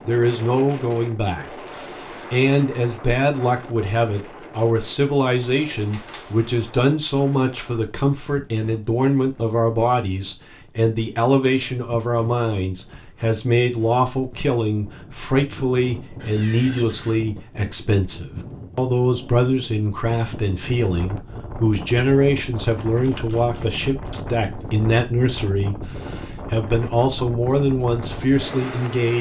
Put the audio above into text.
There is no going back. And as bad luck would have it, our civilization, which has done so much for the comfort and adornment of our bodies and the elevation of our minds, has made lawful killing frightfully and needlessly expensive. All those brothers in craft and feeling, whose generations have learned to walk a ship's deck in that nursery, have been also more than once fiercely engaged